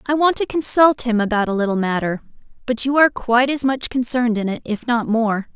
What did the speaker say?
I want to consult him about a little matter, but you are quite as much concerned in it, if not more.